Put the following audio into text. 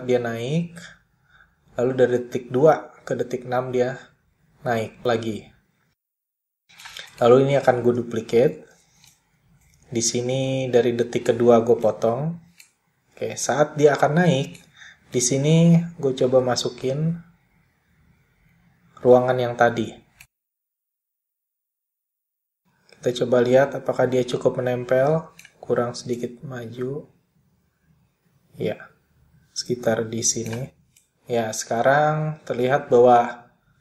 dia naik, lalu dari detik 2 ke detik 6 dia naik lagi. Lalu ini akan gue duplicate. Di sini dari detik kedua gue potong. Oke, saat dia akan naik, di sini gue coba masukin ruangan yang tadi. Kita coba lihat apakah dia cukup menempel. Kurang sedikit maju. Ya, sekitar di sini. Ya, sekarang terlihat bahwa